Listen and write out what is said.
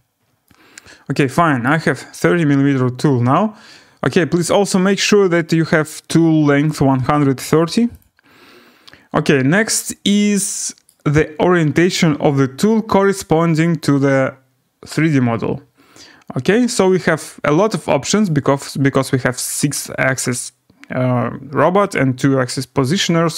Okay, fine, I have 30mm tool now. Okay, please also make sure that you have tool length 130. Okay, next is the orientation of the tool corresponding to the 3D model. Okay, so we have a lot of options because we have 6-axis robot and 2-axis positioners,